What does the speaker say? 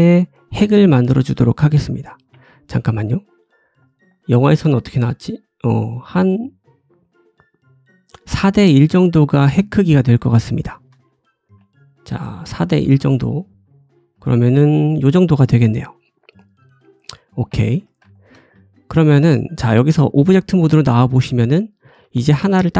핵을 만들어 주도록 하겠습니다. 잠깐만요. 영화에서는 어떻게 나왔지? 한 4대 1 정도가 핵 크기가 될 것 같습니다. 자, 4대 1 정도. 그러면은 요 정도가 되겠네요. 오케이. 그러면은 자, 여기서 오브젝트 모드로 나와 보시면은 이제 하나를 딱